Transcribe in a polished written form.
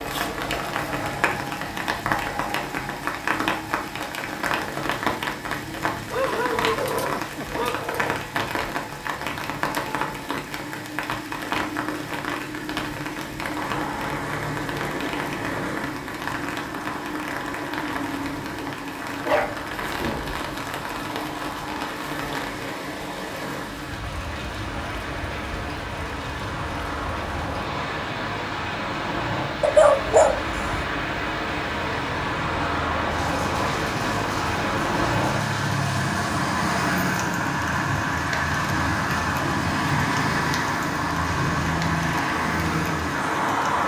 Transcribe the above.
(no speech)